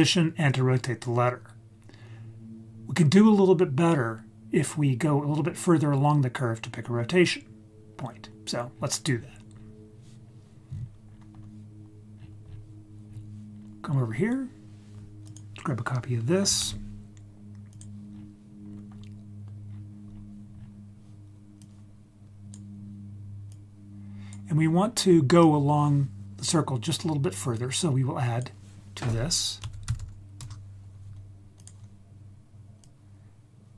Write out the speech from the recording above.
and to rotate the letter. We can do a little bit better if we go a little bit further along the curve to pick a rotation point. So let's do that. Come over here, grab a copy of this. And we want to go along the circle just a little bit further, so we will add to this.